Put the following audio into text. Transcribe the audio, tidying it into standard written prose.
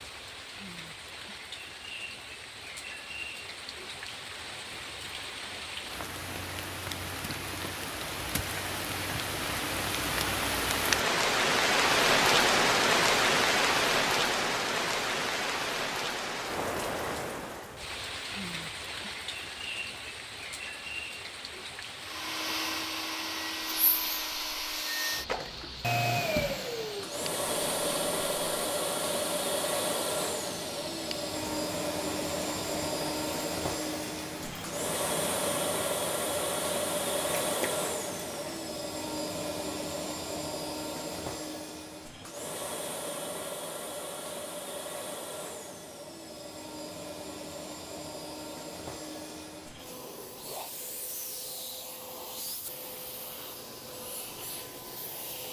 (no speech)